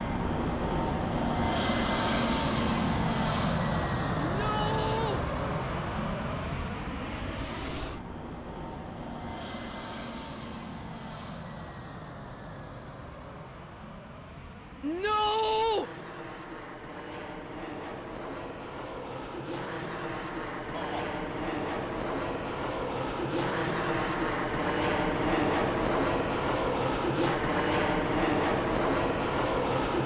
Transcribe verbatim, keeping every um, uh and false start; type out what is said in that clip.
No! No!